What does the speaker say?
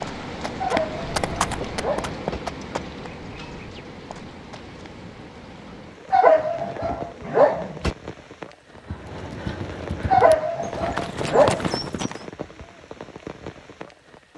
(no speech)